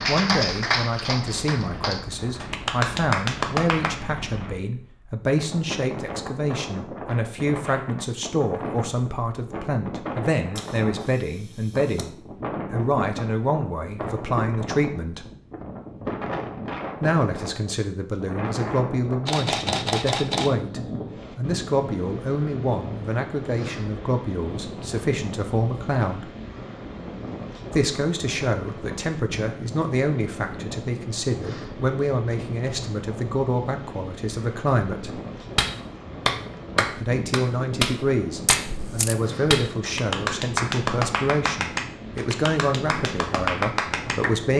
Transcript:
One day, when I came to see my crocuses, I found, where each patch had been, a basin-shaped excavation and a few fragments of stalk or some part of the plant. Then there is bedding and bedding, a right and a wrong way of applying the treatment. Now let us consider the balloon as a globule of moisture of a definite weight, and this globule only one of an aggregation of globules sufficient to form a cloud. This goes to show that temperature is not the only factor to be considered when we are making an estimate of the good or bad qualities of a climate. At 80 or 90 degrees, and there was very little show of sensible perspiration. It was going on rapidly, however, but was being